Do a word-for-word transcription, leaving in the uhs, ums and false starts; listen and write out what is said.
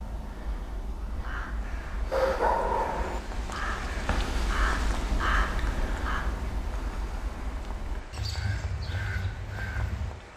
(no speech)